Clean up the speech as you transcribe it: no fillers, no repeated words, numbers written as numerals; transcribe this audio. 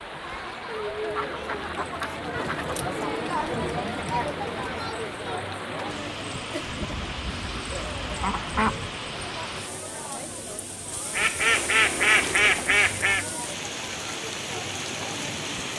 (no speech)